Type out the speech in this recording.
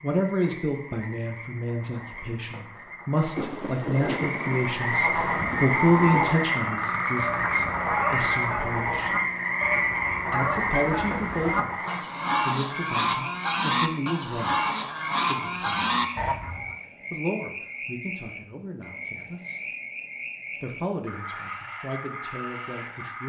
Whatever is built by man for man's occupation must, like natural creations, fulfill the intention of its existence, or soon perish. "That's apology for both of us, for Mr. Barton and for me as well," said the sentimentalist. "But Lord, we can talk it over now, can't us?" There followed an interval of ragged terror of light which